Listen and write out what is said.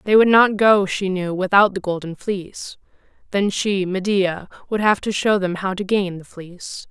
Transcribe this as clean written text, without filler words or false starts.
They would not go, she knew, without the golden fleece. Then she, Medea, would have to show them how to gain the fleece.